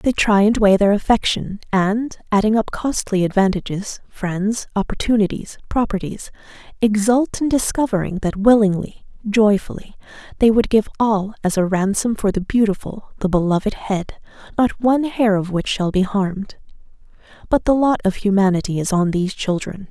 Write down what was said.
They try and weigh their affection and, adding up costly advantages, friends, opportunities, properties, exult in discovering that willingly, joyfully, they would give all as a ransom for the beautiful, the beloved head, not one hair of which shall be harmed. But the lot of humanity is on these children,